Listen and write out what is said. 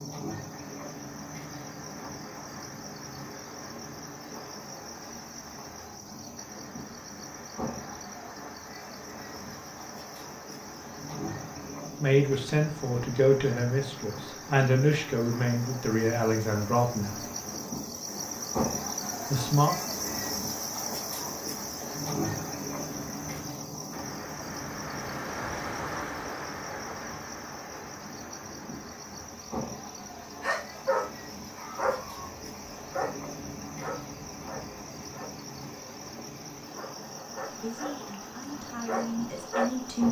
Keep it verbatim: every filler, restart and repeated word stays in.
Maid was sent for to go to her mistress, and Anushka remained with Darya Alexandrovna. The smart busy and untiring as any two